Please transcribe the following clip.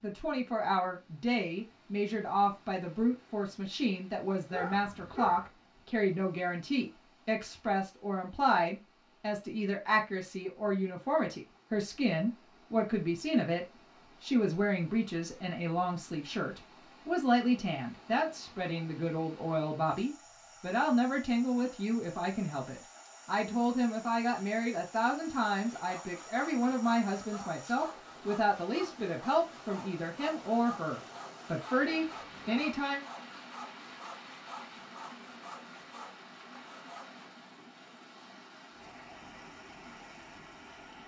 the 24-hour day, measured off by the brute force machine that was their master clock, carried no guarantee, expressed or implied, as to either accuracy or uniformity. Her skin, what could be seen of it, she was wearing breeches and a long-sleeve shirt, was lightly tanned. That's spreading the good old oil, Bobby. But I'll never tangle with you if I can help it. I told him if I got married 1,000 times, I'd pick every one of my husbands myself without the least bit of help from either him or her. But Ferdy, anytime...